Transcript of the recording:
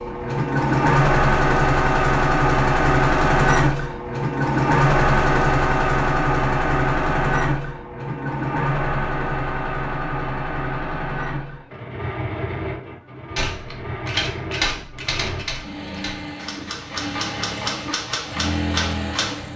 (no speech)